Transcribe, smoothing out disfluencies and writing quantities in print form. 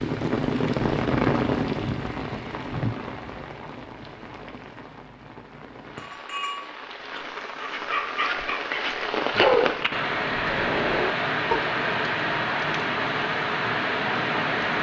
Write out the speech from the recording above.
(no speech)